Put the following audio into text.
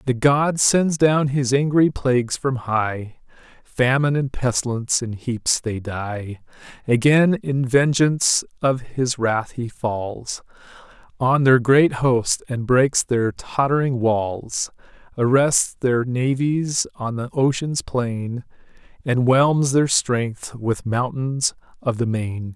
The God sends down his angry plagues from high. Famine and pestilence in heaps they die. Again in vengeance of his wrath he falls on their great host and breaks their tottering walls, arrests their navies on the ocean's plain, and whelms their strength with mountains of the main.